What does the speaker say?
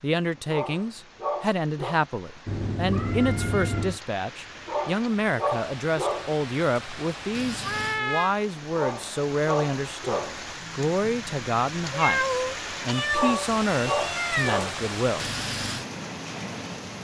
The undertakings had ended happily, and in its first dispatch, young America addressed old Europe with these wise words so rarely understood: "Glory to God in the highest, and peace on earth to men of good will."